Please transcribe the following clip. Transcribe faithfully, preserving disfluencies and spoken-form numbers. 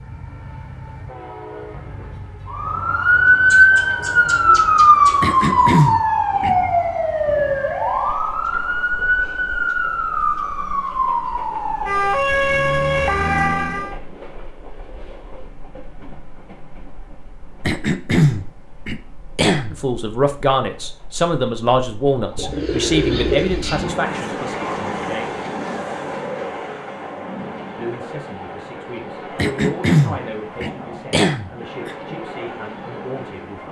Handfuls of rough garnets, some of them as large as walnuts, receiving with evident satisfaction at this doing sesame for six weeks.